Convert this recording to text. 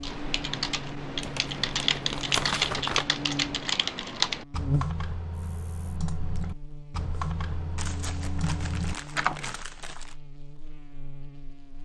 (no speech)